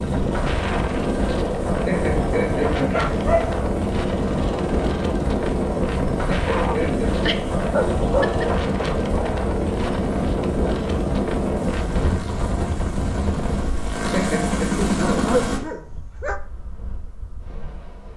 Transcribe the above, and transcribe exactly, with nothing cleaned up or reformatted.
(no speech)